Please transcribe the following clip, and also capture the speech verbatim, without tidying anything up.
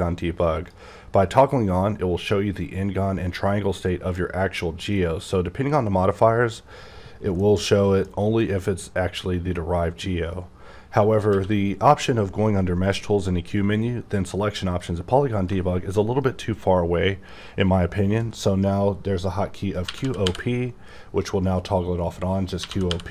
on debug. By toggling on, it will show you the in-gun and triangle state of your actual geo. So depending on the modifiers, it will show it only if it's actually the derived geo. However, the option of going under Mesh Tools in the Q menu, then Selection Options at Polygon Debug is a little bit too far away, in my opinion. So now there's a hotkey of Q O P, which will now toggle it off and on, just Q O P.